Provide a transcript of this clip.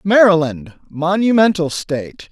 Maryland, monumental state.